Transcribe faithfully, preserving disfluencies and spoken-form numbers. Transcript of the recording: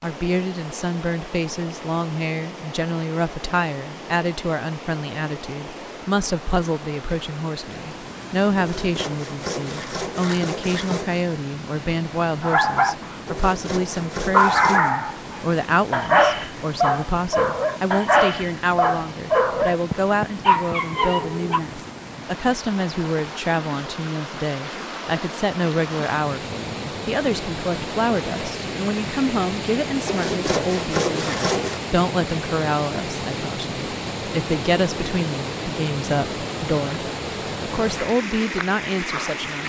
Our bearded and sunburned faces, long hair, and generally rough attire, added to our unfriendly attitude, must have puzzled the approaching horsemen. No habitation would we see, only an occasional coyote, or a band of wild horses, or possibly some prairie schooner, or the outlaws, or some little posse. I won't stay here an hour longer, but I will go out into the world and build a new nest. Accustomed as we were to travel on two meals a day, I could set no regular hour for it. The others can collect flower dust, and when you come home, give it in smartly to the old beast in the house. Don't let them corral us, I cautioned. If they get us between them, the game's up. Door. Of course the old bee did not answer such an